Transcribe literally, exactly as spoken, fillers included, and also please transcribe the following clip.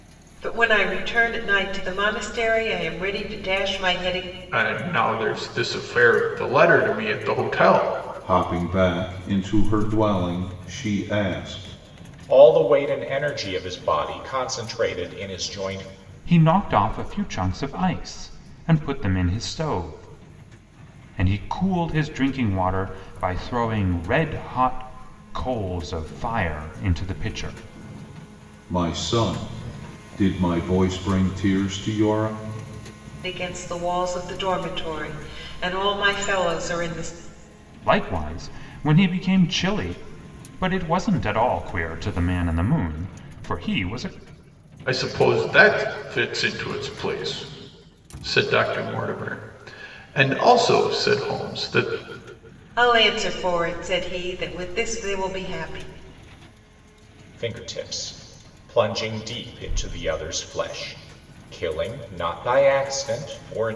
But when I return at night to the monastery, I am ready to dash my head again. And now there's this affair of the letter to me at the hotel. Hopping back into her dwelling, she asked. All the weight and energy of his body concentrated in his joint. He knocked off a few chunks of ice and put them in his stove. And he cooled his drinking water by throwing red-hot coals of fire into the pitcher. My son, did my voice bring tears to your eyes? Against the walls of the dormitory, and all my fellows are in this. Likewise, when he became chilly, but it wasn't at all queer to the man in the moon, for he was a... I suppose that fits into its place, said Doctor Mortimer. And also, said Holmes, that... I'll answer for it, said he, that with this they will be happy. Fingertips, plunging deep into the other's flesh, killing not by accident or